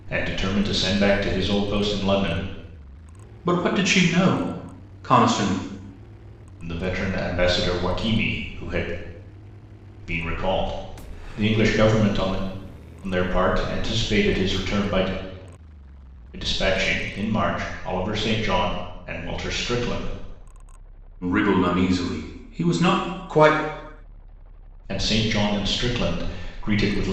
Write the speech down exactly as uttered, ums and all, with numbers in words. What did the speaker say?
and determined to send back to his old post in London. But what did she know? Coniston. The veteran Ambassador Wakimi, who had been recalled. The English government, on, on their part, anticipated his return by dispatching, in March, Oliver Saint John and Walter Strickland. Wriggled uneasily. He was not quite... And Saint John and Strickland, greeted with